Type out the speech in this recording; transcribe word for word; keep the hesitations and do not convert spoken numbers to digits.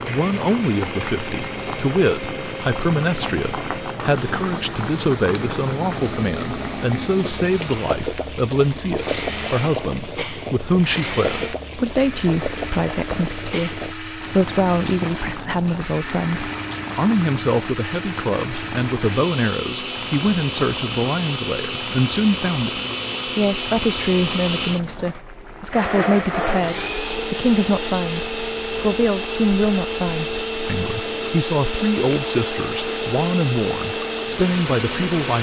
One only of the fifty, to wit, Hypermnestra, had the courage to disobey this unlawful command, and so saved the life of Lynceus, her husband, with whom she fled. "What boat you?" cried the ex-musketeer, whilst Raoul eagerly pressed the hand of his old friend. Arming himself with a heavy club and with a bow and arrows, he went in search of the lion's lair, and soon found it. "Yes, that is true," murmured the minister. "The scaffold may be prepared. The king has not signed. Gourville, the king will not sign." He saw three old sisters, wan and worn, spinning by the feeble light